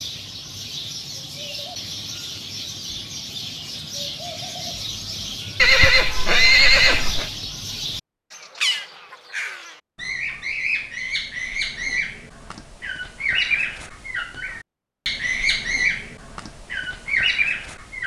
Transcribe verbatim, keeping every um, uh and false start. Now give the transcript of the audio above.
(no speech)